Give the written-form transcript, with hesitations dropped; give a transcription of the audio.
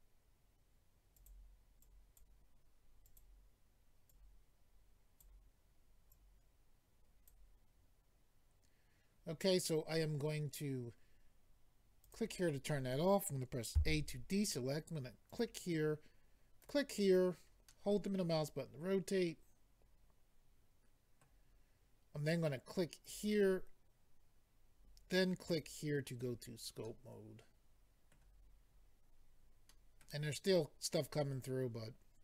Okay, so I am going to click here to turn that off. I'm going to press A to deselect. I'm going to click here, hold the middle mouse button to rotate. I'm then going to click here, then click here to go to scope mode. And there's still stuff coming through, but